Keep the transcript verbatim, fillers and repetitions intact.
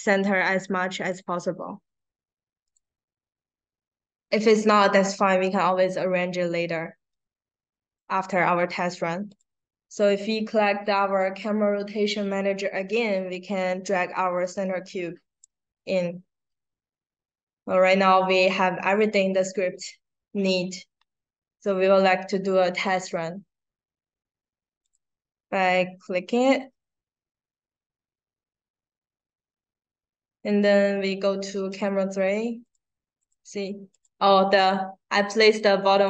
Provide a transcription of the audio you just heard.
center as much as possible. If it's not, that's fine. We can always arrange it later after our test run. So if we collect our camera rotation manager again, we can drag our center cube in. Well, right now we have everything the script needs. So we would like to do a test run by clicking it. And then we go to camera three. See, oh, the I placed the bottom